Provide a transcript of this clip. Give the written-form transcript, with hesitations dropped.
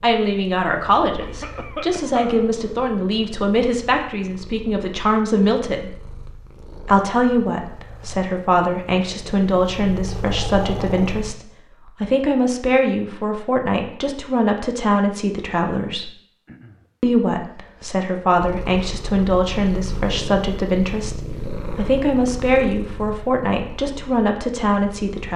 I am leaving out our colleges, just as I give Mr. Thornton leave to omit his factories in speaking of the charms of Milton." "I'll tell you what," said her father, anxious to indulge her in this fresh subject of interest. "I think I must spare you for a fortnight, just to run up to town and see the travellers." "You what?" said her father, anxious to indulge her in this fresh subject of interest. "I think I must spare you for a fortnight, just to run up to town and see the travellers."